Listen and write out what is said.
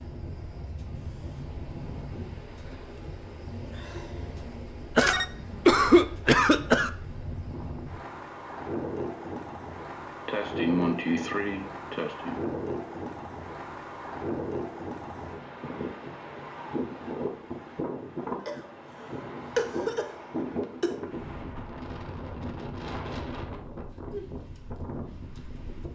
Testing 1 2 3. Testing.